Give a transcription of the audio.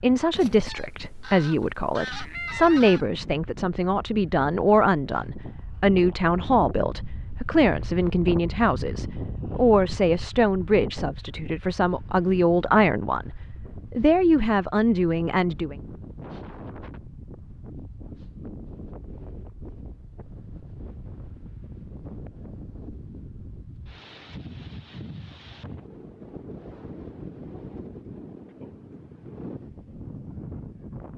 In such a district, as you would call it, some neighbors think that something ought to be done or undone. A new town hall built, a clearance of inconvenient houses, or, say, a stone bridge substituted for some ugly old iron one. There you have undoing and doing.